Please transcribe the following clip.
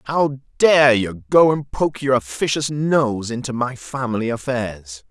How dare you go and poke your officious nose into my family affairs?